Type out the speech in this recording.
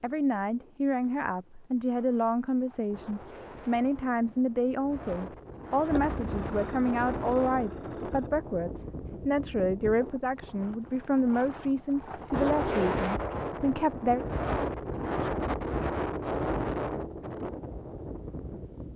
Every night he rang her up, and she had a long conversation, many times in the day also. All the messages were coming out all right, but backwards. Naturally the reproduction would be from the most recent to the less recent, and kept very